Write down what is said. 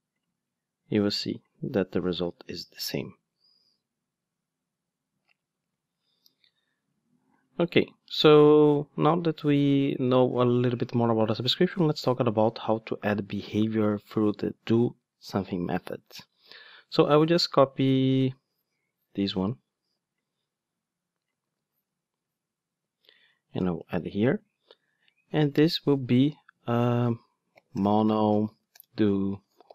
you will see that the result is the same. Okay, so now that we know a little bit more about the subscription, let's talk about how to add behavior through the do something method. So I will just copy this one and I will add here, and this will be mono do